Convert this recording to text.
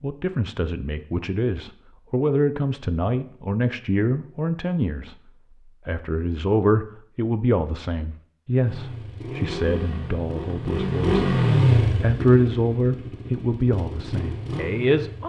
What difference does it make which it is, or whether it comes tonight, or next year, or in 10 years? After it is over, it will be all the same. Yes, she said in a dull, hopeless voice. After it is over, it will be all the same. A is